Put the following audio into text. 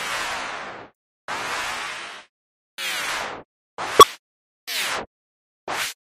(no speech)